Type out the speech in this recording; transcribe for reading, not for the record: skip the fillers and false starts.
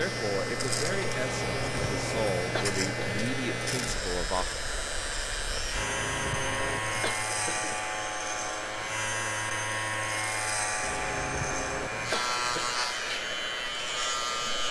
Therefore, if the very essence of the soul were the immediate principle of opposition,